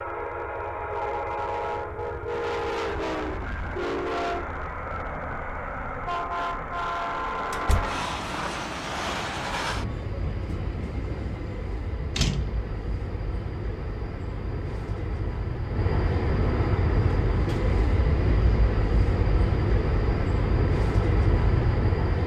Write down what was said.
(no speech)